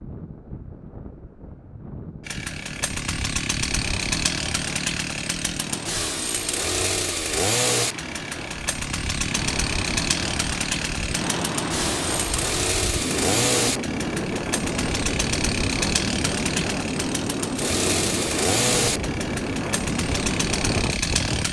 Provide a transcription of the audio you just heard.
(no speech)